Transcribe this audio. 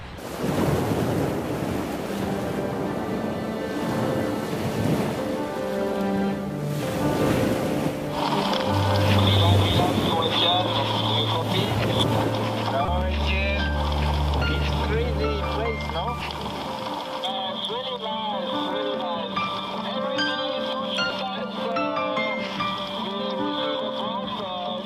(no speech)